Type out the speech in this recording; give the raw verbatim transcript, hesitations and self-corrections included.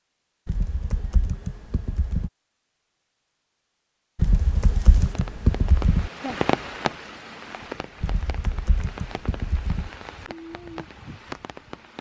(no speech)